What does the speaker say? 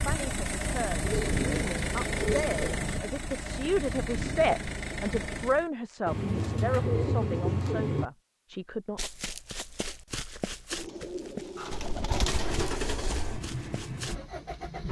funny to return upstairs, as if pursued at every step, and had thrown herself in hysterical sobbing on the sofa. She could not...